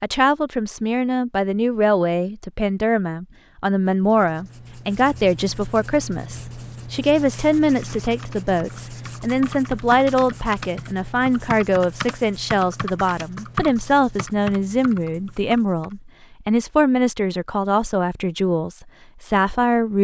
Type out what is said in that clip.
I traveled from Smyrna by the new railway to Panderma on the Marmora, and got there just before Christmas. She gave us 10 minutes to take to the boats, and then sent the blighted old packet and a fine cargo of 6-inch shells to the bottom. But himself is known as Zimrud, the Emerald, and his 4 ministers are called also after jewels: sapphire,